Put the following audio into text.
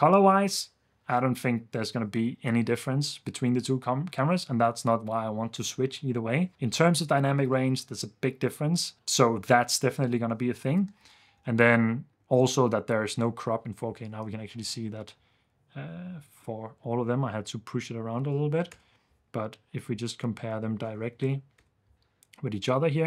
Color-wise, I don't think there's going to be any difference between the two cameras, and that's not why I want to switch either way. In terms of dynamic range, there's a big difference, so that's definitely going to be a thing. And then also that there is no crop in 4K. Now we can actually see that for all of them. I had to push it around a little bit, but if we just compare them directly with each other here,